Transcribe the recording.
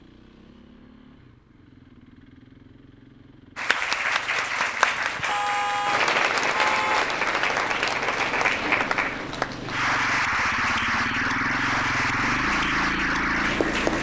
(no speech)